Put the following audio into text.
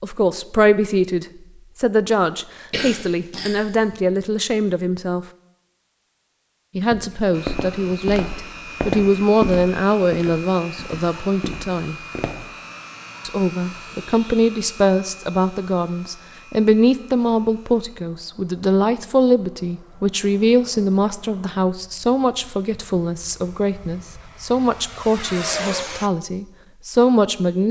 "Of course. Pray be seated," said the Judge, hastily, and evidently a little ashamed of himself. He had supposed that he was late, but he was more than an hour in advance of the appointed time. Over, the company dispersed about the gardens, and beneath the marble porticos, with the delightful liberty which reveals in the master of the house so much forgetfulness of greatness, so much courteous hospitality, so much magnificence